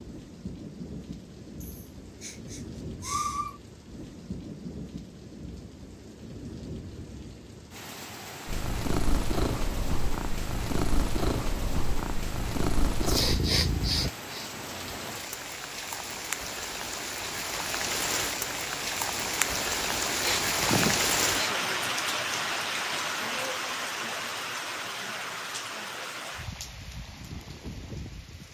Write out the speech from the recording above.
(no speech)